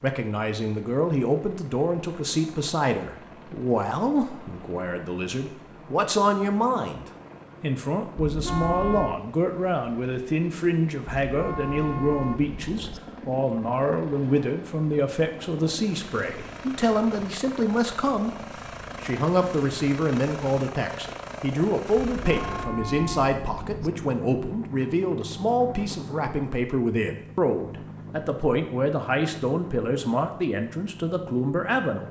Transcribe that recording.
Recognizing the girl, he opened the door and took a seat beside her. "Well," inquired the Lizard, "what's on your mind?" In front was a small lawn, girt round with a thin fringe of haggard and ill-grown beeches, all gnarled and withered from the effects of the sea spray. "You tell him that he simply must come." She hung up the receiver and then called a taxi. He drew a folded paper from his inside pocket, which, when opened, revealed a small piece of wrapping paper within. Road, at the point where the high stone pillars marked the entrance to the Cloomber Avenue.